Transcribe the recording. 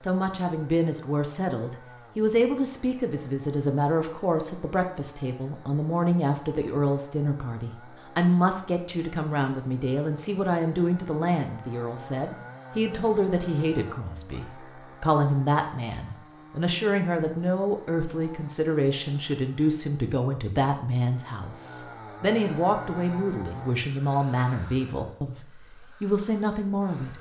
So much having been, as it were, settled, he was able to speak of his visit as a matter of course at the breakfast table on the morning after the Earl's dinner party. "I must get you to come round with me, Dale, and see what I am doing to the land," the Earl said. He had told her that he hated Crosbie, calling him that man, and assuring her that no earthly consideration should induce him to go into that man's house. Then he had walked away moodily, wishing him all manner of evil. "You will say nothing more of it?"